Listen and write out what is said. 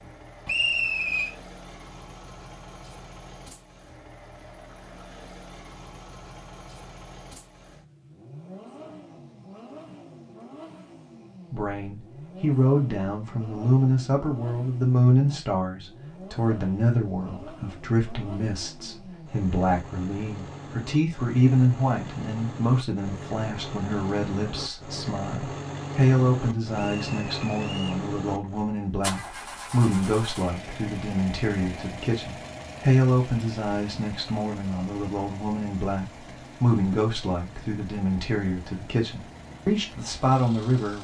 Brain, he rode down from the luminous upper world of the moon and stars toward the nether world of drifting mists and black ravine. Her teeth were even and white, and most of them flashed when her red lips smiled. Hale opened his eyes next morning when the little old woman in black, moving ghost-like through the dim interior to the kitchen. Hale opened his eyes next morning on the little old woman in black, moving ghost-like through the dim interior to the kitchen. Reached the spot on the river